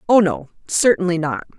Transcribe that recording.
Oh no, certainly not.